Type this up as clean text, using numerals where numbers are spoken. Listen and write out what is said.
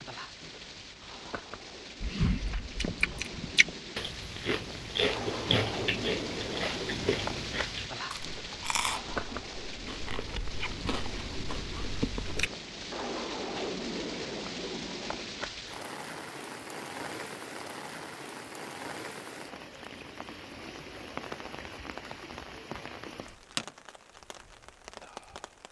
(no speech)